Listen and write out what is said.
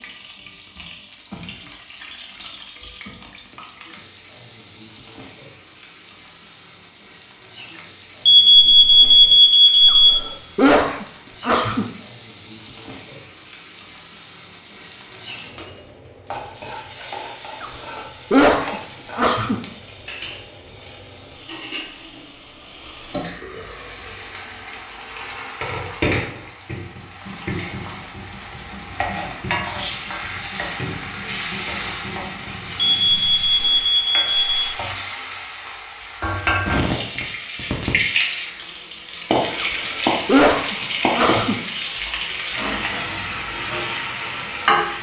(no speech)